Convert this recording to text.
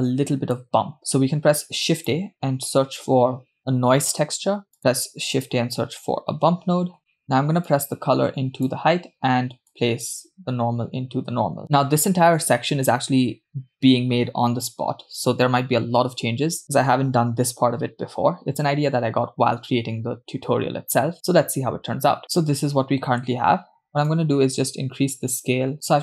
a little bit of bump. So we can press Shift A and search for a noise texture. Press Shift A and search for a bump node. Now I'm going to press the color into the height and place the normal into the normal. Now this entire section is actually being made on the spot, so there might be a lot of changes because I haven't done this part of it before. It's an idea that I got while creating the tutorial itself. So let's see how it turns out. So this is what we currently have. What I'm going to do is just increase the scale. So I've